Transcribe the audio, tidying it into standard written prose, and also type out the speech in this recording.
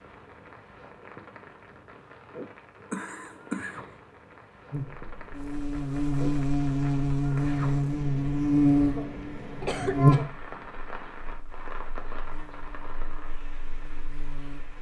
(no speech)